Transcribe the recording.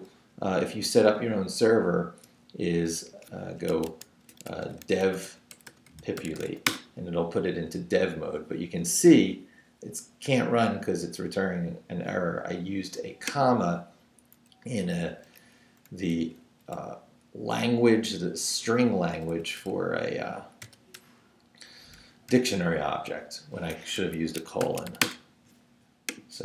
if you set up your own server, is go dev pipulate, and it'll put it into dev mode. But you can see it can't run because it's returning an error. I used a comma in the language, the string language for a dictionary object when I should have used a colon.